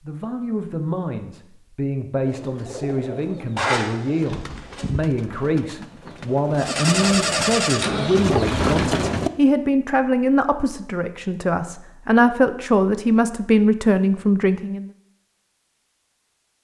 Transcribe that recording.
The value of the mines being based on the series of incomes they will yield may increase, while their unused treasures dwindle in quantity. He had been travelling in the opposite direction to us, and I felt sure that he must have been returning from drinking in the